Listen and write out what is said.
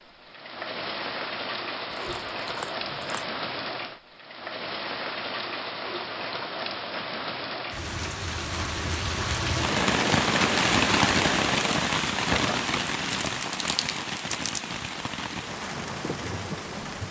(no speech)